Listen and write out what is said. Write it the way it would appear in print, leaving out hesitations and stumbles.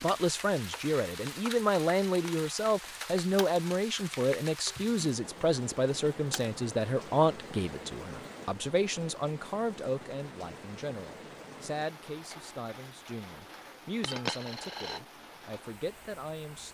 thoughtless friends jeer at it, and even my landlady herself has no admiration for it and excuses its presence by the circumstances that her aunt gave it to her. Observations on carved oak and life in general. Sad case of Stuyvesant Jr. Musings on antiquity. I forget that I am